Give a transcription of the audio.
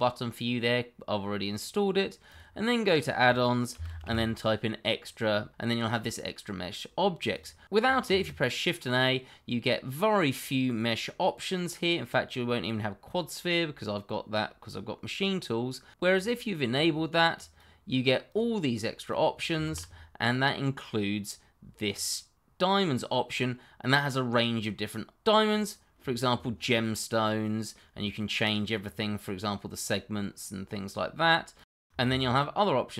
button for you there. I've already installed it. And then go to add-ons and then type in extra, and then you'll have this extra mesh object. Without it, if you press Shift and A, you get very few mesh options here. In fact, you won't even have quad sphere because I've got that because I've got machine tools. Whereas if you've enabled that, you get all these extra options, and that includes this diamonds option, and that has a range of different diamonds. For example, gemstones, and you can change everything, for example, the segments and things like that. And then you'll have other options